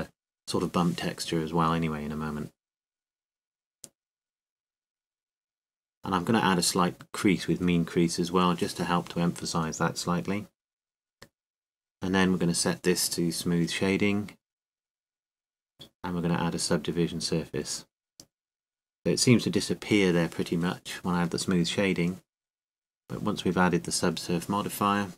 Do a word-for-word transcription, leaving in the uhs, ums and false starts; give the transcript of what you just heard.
sort of bump texture as well anyway in a moment. And I'm going to add a slight crease with mean crease as well, just to help to emphasize that slightly. And then we're going to set this to smooth shading, and we're going to add a subdivision surface. So it seems to disappear there pretty much when I add the smooth shading, but once we've added the subsurf modifier,